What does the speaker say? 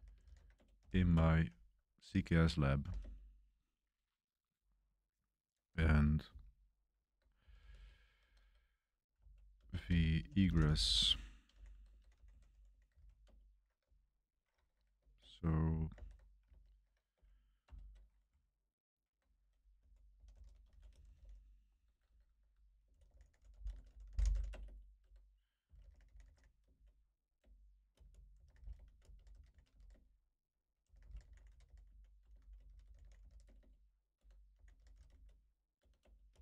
in my CKS lab. And the egress. So